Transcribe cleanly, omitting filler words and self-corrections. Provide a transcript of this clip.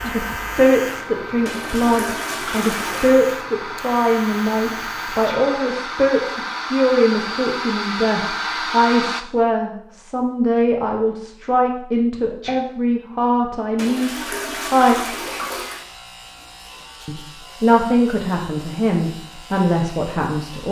the spirits that drink blood, by the spirits that fly in the night, by all the spirits of fury, misfortune and death, I swear, someday I will strike into every heart I meet. Nothing could happen to him unless what happens to all.